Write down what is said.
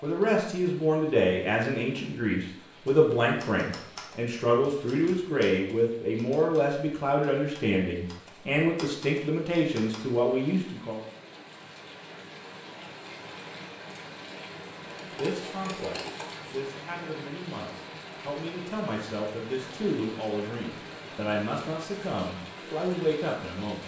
For the rest, he is born today, as in ancient Greece, with a blank brain, and struggles through to his grave with a more or less beclouded understanding, and with distinct limitations to what we used to call. This complex, this habit of many months, helped me to tell myself that this too was all a dream, that I must not succumb, for I would wake up in a moment.